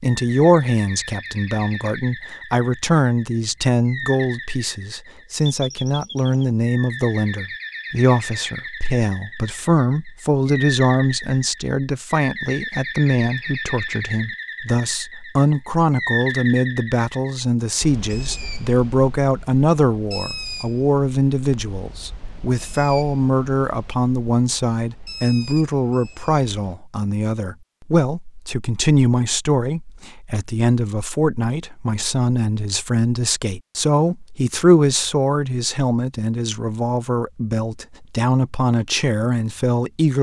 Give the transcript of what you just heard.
Into your hands, Captain Baumgarten, I return these 10 gold pieces, since I cannot learn the name of the lender." The officer, pale but firm, folded his arms and stared defiantly at the man who tortured him. Thus, unchronicled amid the battles and the sieges, there broke out another war, a war of individuals, with foul murder upon the one side and brutal reprisal on the other. Well, to continue my story, at the end of a fortnight, my son and his friend escaped. So he threw his sword, his helmet, and his revolver belt down upon a chair and fell eagerly